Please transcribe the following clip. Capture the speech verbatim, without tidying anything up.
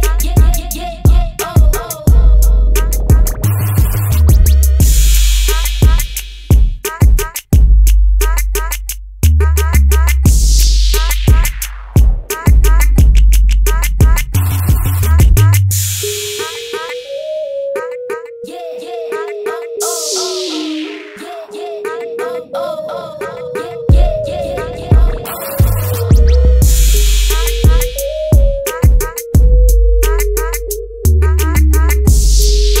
(no speech)